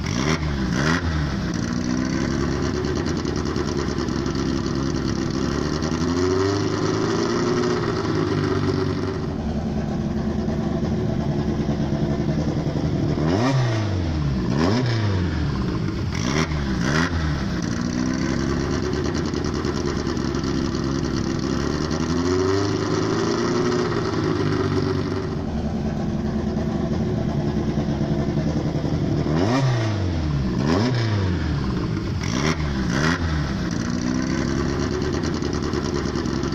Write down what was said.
(no speech)